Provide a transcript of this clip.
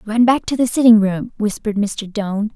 "Run back to the sitting room," whispered Mr. Doane.